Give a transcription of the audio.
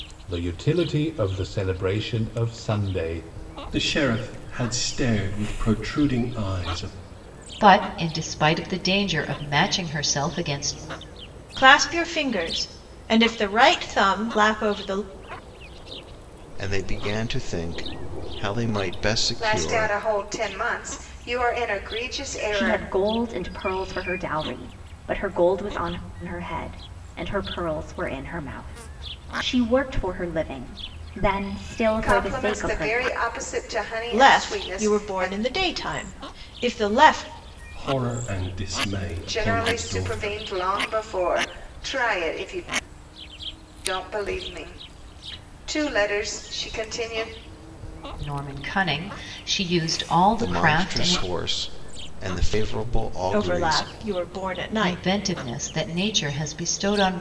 The utility of the celebration of Sunday. The sheriff had stared with protruding eyes. But, in despite of the danger of matching herself against... Clasp your fingers, and if the right thumb lap over the... And they began to think how they might best secure... Last out a whole 10 months, you are in egregious error. She had gold and pearls for her dowry, but her gold was on her head, and her pearls were in her mouth. She worked for her living, then still for the sake of her... very opposite to honey and sweetness. You were born in the daytime. If the left... Horror and dismay. Generally supervened long before. Try it if you don't believe me. 2 letters, she continued. Norman cunning, she used all the craft and horse and the favorable auguries. Overlap. You were born at night. Inventiveness that nature has bestowed on